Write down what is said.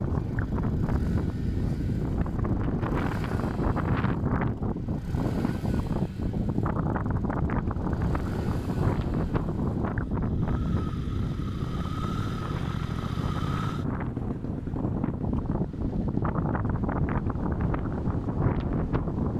(no speech)